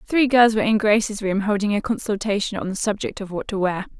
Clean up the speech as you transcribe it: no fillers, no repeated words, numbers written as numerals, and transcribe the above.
3 girls were in Grace's room holding a consultation on the subject of what to wear.